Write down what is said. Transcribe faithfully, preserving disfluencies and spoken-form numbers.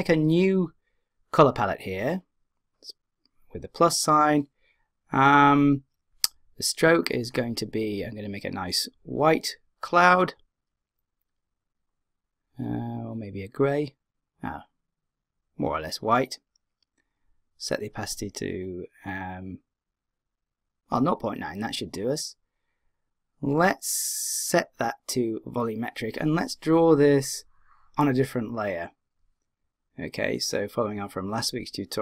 make a new color palette here with the plus sign. Um, the stroke is going to be, I'm going to make a nice white cloud, uh, or maybe a grey, ah, more or less white. Set the opacity to um, well, zero point nine, that should do us. Let's set that to volumetric and let's draw this on a different layer. Okay, so following on from last week's tutorial,